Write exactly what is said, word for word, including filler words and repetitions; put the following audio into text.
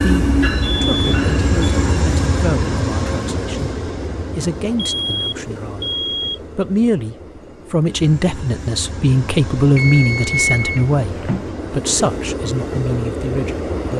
topic entails diplomatic verb of our translation is against the notion rather, but merely from its indefiniteness being capable of meaning that he sent him away, but such is not the meaning of the original.